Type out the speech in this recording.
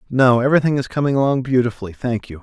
No, everything is coming along beautifully, thank you.